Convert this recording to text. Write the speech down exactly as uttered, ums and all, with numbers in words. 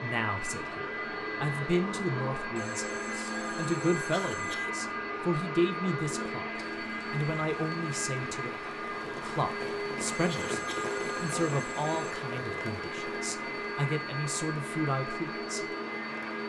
Now, said he, I've been to the North Wind's house, and a good fellow he is, for he gave me this cloth, and when I only say to it, Cloth, spread yourself, and serve up all kind of good dishes, I get any sort of food I please.